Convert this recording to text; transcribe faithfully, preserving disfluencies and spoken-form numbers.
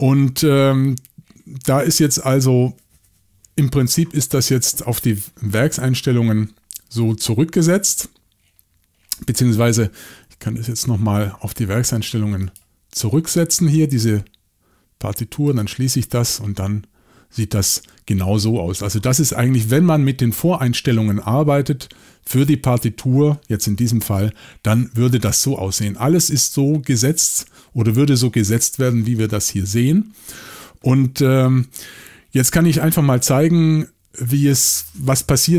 Und ähm, da ist jetzt also, im Prinzip ist das jetzt auf die Werkseinstellungen so zurückgesetzt, beziehungsweise ich kann das jetzt nochmal auf die Werkseinstellungen zurücksetzen hier, diese Partitur, dann schließe ich das und dann sieht das genau so aus. Also das ist eigentlich, wenn man mit den Voreinstellungen arbeitet für die Partitur, jetzt in diesem Fall, dann würde das so aussehen. Alles ist so gesetzt oder würde so gesetzt werden, wie wir das hier sehen. Und ähm, jetzt kann ich einfach mal zeigen, wie es, was passiert,